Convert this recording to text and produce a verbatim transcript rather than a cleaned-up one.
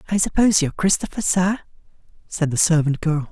"I suppose you're Christopher, sir?" said the servant girl.